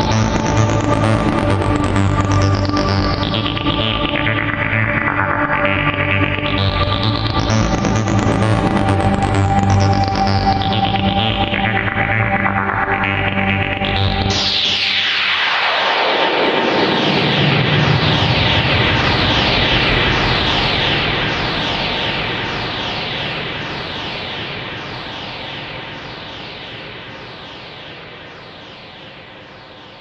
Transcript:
(no speech)